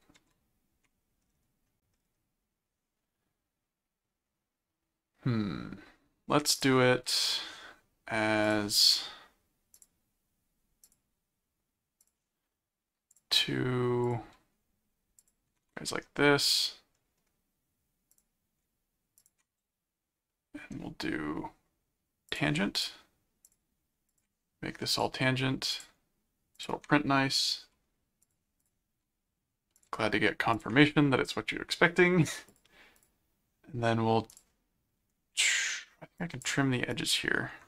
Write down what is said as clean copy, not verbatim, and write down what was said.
Let's do it as 2 guys like this. And we'll do tangent. Make this all tangent, so it'll print nice. Glad to get confirmation that it's what you're expecting. And then we'll, I think I can trim the edges here.